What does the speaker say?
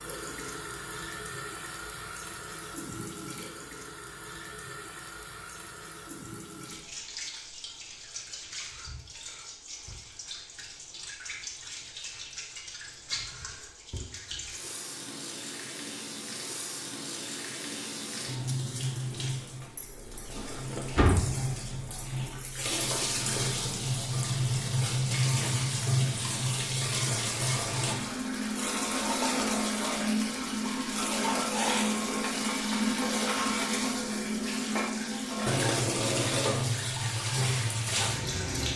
(no speech)